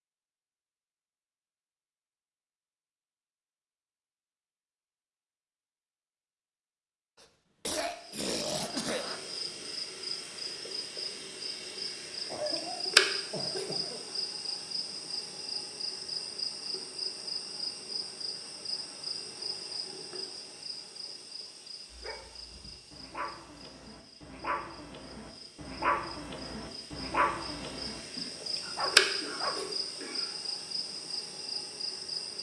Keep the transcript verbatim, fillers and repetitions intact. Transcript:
(no speech)